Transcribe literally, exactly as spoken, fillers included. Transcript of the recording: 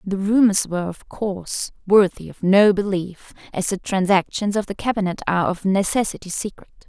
The rumors were, of course, worthy of no belief, as the transactions of the cabinet are of necessity secret.